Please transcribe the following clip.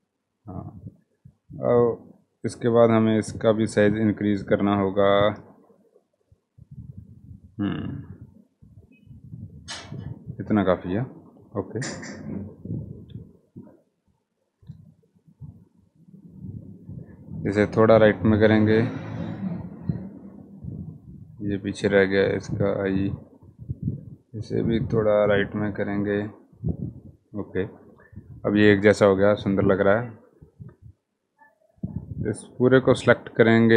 हाँ, और इसके बाद हमें इसका भी साइज़ इंक्रीज़ करना होगा। इतना काफ़ी है। ओके, इसे थोड़ा राइट में करेंगे। ये पीछे रह गया इसका आई, इसे भी थोड़ा राइट में करेंगे। ओके, अब ये एक जैसा हो गया, सुंदर लग रहा है। इस पूरे को सेलेक्ट करेंगे।